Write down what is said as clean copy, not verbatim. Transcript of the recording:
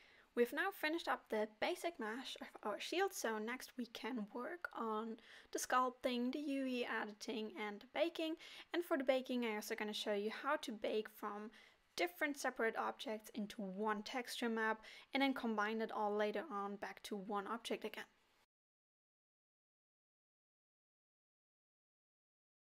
We've now finished up the basic mesh of our shield, so next we can work on the sculpting, the UV editing and the baking. And for the baking, I'm also going to show you how to bake from different separate objects into one texture map and then combine it all later on back to one object again.